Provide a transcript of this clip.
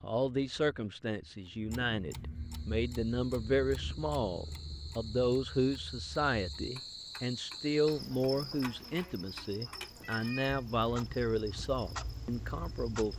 All these circumstances united made the number very small of those whose society, and still more whose intimacy, I now voluntarily sought. Incomparable